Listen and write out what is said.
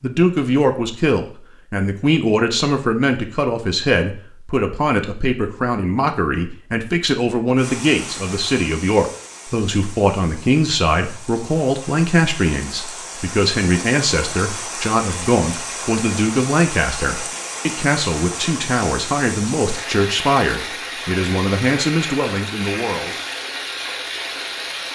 The Duke of York was killed, and the Queen ordered some of her men to cut off his head, put upon it a paper crown in mockery, and fix it over one of the gates of the city of York. Those who fought on the king's side were called Lancastrians, because Henry's ancestor, John of Gaunt, was the Duke of Lancaster. A castle with 2 towers higher than most church spires. It is one of the handsomest dwellings in the world.